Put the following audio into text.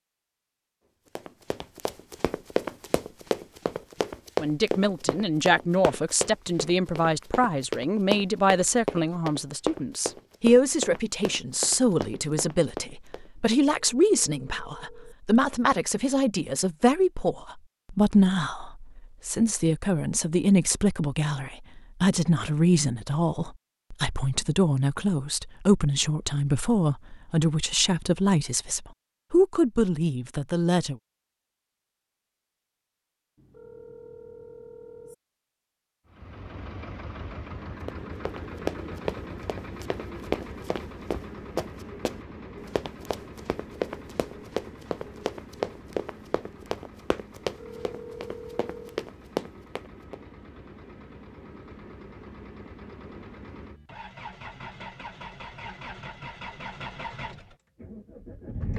When Dick Milton and Jack Norfolk stepped into the improvised prize ring made by the circling arms of the students. He owes his reputation solely to his ability, but he lacks reasoning power. The mathematics of his ideas are very poor. But now, since the occurrence of the inexplicable gallery, I did not reason at all. I point to the door now closed, open a short time before, under which a shaft of light is visible. Who could believe that the letter...